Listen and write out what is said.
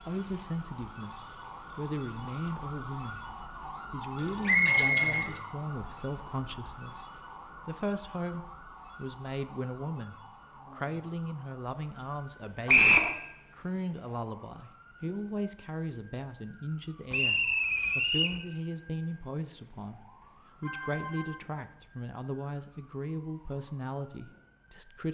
Hypersensitiveness, whether a man or a woman, is really an exaggerated form of self-consciousness. The first home was made when a woman, cradling in her loving arms a baby, crooned a lullaby. He always carries about an injured air, a feeling that he has been imposed upon, which greatly detracts from an otherwise agreeable personality.